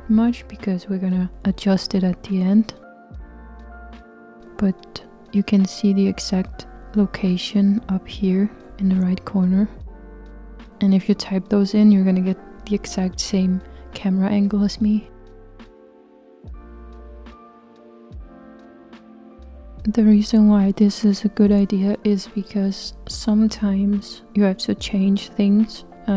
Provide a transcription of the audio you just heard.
much because we're gonna adjust it at the end. But you can see the exact location up here in the right corner. And if you type those in, you're gonna get the exact same camera angle as me. The reason why this is a good idea is because sometimes you have to change things